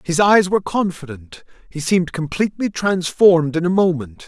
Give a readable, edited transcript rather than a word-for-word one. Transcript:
His eyes were confident. He seemed completely transformed in a moment.